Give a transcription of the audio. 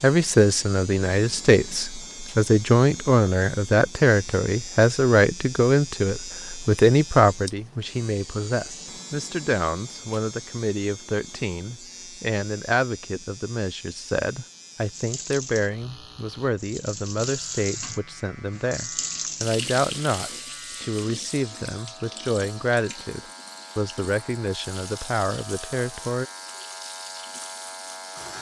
Every citizen of the United States, as a joint owner of that territory, has the right to go into it with any property which he may possess. Mr. Downs, one of the Committee of 13, and an advocate of the measures, said, "I think their bearing was worthy of the mother state which sent them there, and I doubt not she will receive them with joy and gratitude," was the recognition of the power of the territory